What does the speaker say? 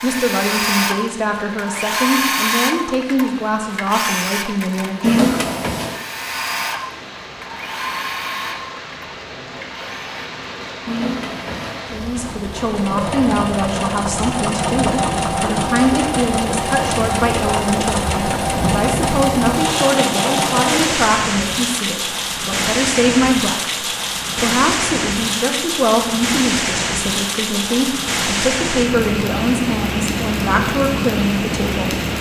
Mr. Ludington gazed after her a second, and then, taking his glasses off and wiping the mannequin, "Please for the Chilliwacky, now that I shall have something to do with it." But her kindly feeling was cut short by Eleanor, and I suppose nothing short of getting caught in the trap will make me see it, so I'd better save my breath. "Perhaps it would be just as well for you to use this," she said with dignity, and took the paper into Ellen's hands and went back to her quilling at the table.